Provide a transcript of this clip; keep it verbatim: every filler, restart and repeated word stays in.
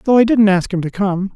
though I didn't ask him to come.